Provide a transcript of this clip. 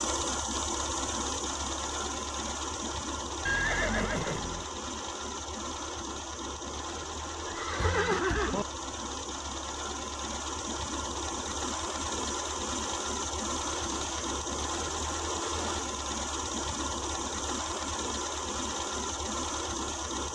(no speech)